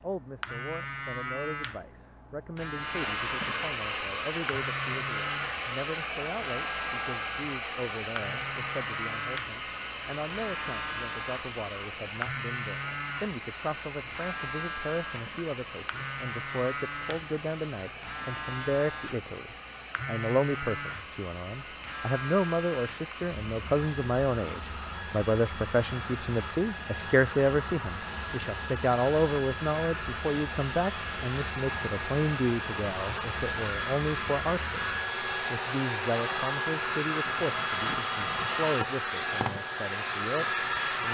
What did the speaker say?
Old Mr. Wart sent a note of advice, recommending Katy to take the China Hotel every day that she was away, never to stay out late, because "these over there" were said to be unwholesome, and on no account to drink a drop of water which had not been boiled. Then we could cross over to France to visit Paris and a few other places, and before it gets cold go down to Nice, and from there to Italy. I am a lonely person," she went on. "I have no mother or sister, and no cousins of my own age. My brother's profession keeps him at sea. I scarcely ever see him. We shall stick out all over with knowledge before you come back, and this makes it a plain duty to go, if it were only for our sake." With these zealous promises, Katy was forced to be content. The floor was whispered when they were starting for Europe.